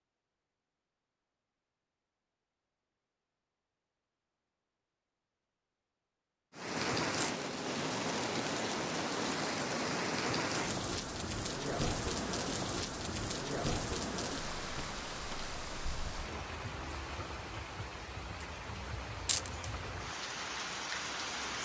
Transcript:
(no speech)